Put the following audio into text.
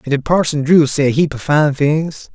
Did Parson Drew say a heap of fine things?